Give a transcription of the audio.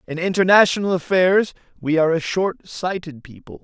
In international affairs, we are a short-sighted people.